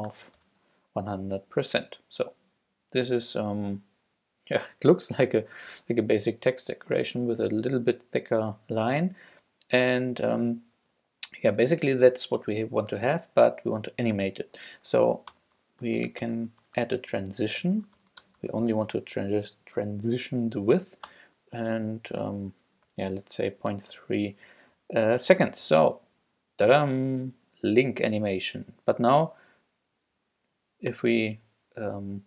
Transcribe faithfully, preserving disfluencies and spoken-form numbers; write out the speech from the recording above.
of one hundred percent. So this is um, yeah, it looks like a like a basic text decoration with a little bit thicker line, and um, yeah, basically that's what we want to have, but we want to animate it. So we can add a transition. We only want to trans transition the width, and um, yeah, let's say zero point three uh, seconds. So, ta-dam, link animation. But now, if we um,